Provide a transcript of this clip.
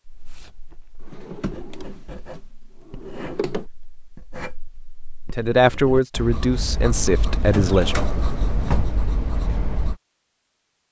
Intended afterwards to reduce and sift at his leisure.